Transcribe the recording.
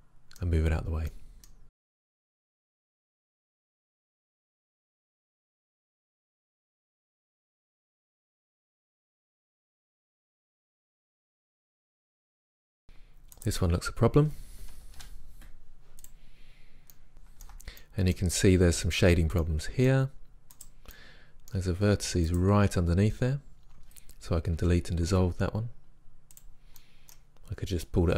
and move it out of the way. This one looks a problem. And you can see there's some shading problems here. There's a vertices right underneath there. So I can delete and dissolve that one. I could just pull it